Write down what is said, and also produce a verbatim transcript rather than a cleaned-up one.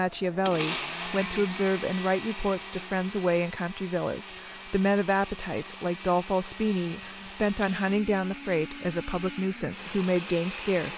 Machiavelli went to observe and write reports to friends away in country villas, the men of appetites, like Dolfo Spini, bent on hunting down the freight as a public nuisance who made game scarce,